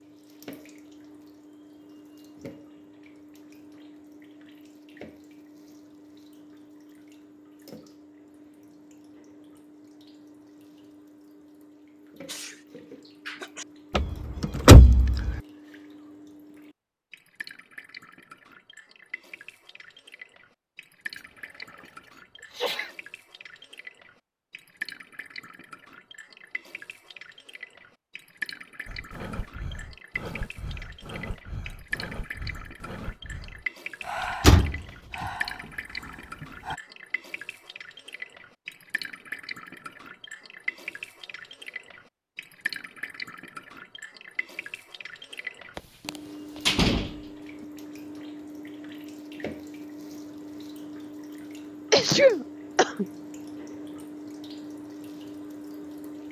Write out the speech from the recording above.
It's true.